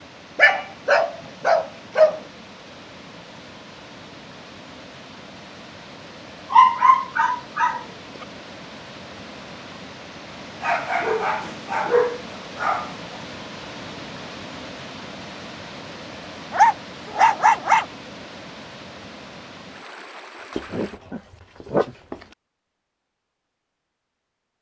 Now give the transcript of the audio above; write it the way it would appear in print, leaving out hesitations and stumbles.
(no speech)